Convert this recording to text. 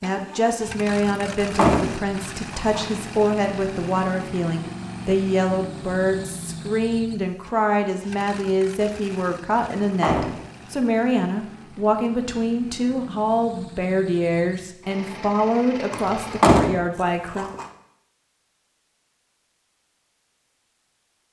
Now, just as Mariana bent over the prince to touch his forehead with the water of healing, the yellow bird screamed and cried as madly as if he were caught in a net. So Mariana, walking between two halberdiers, and followed across the courtyard by a crowd